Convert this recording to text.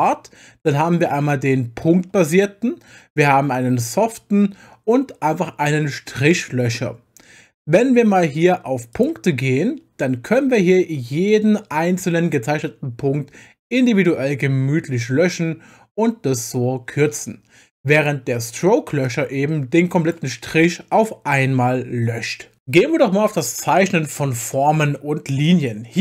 Hard, dann haben wir einmal den punktbasierten, wir haben einen soften und einfach einen Strichlöcher. Wenn wir mal hier auf Punkte gehen, dann können wir hier jeden einzelnen gezeichneten Punkt individuell gemütlich löschen und das so kürzen. Während der Stroke-Löscher eben den kompletten Strich auf einmal löscht. Gehen wir doch mal auf das Zeichnen von Formen und Linien.